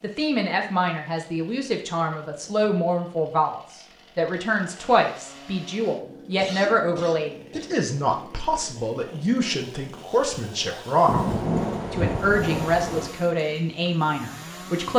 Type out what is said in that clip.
The theme in F minor has the elusive charm of a slow, mournful valse that returns twice, bejeweled, yet never overladen. It is not possible that you should think horsemanship wrong. To an urging, restless coda in A minor, which